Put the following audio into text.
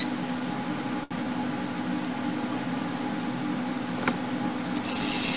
(no speech)